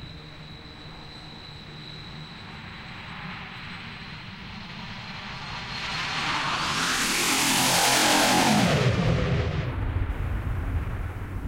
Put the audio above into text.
(no speech)